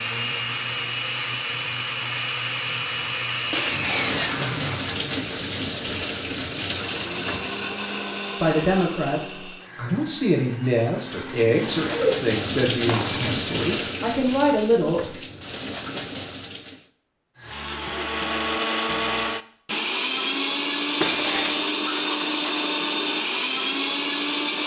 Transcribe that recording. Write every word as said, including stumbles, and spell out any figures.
By the Democrats. I don't see any nest or eggs or anything, said the passport. I can write a little.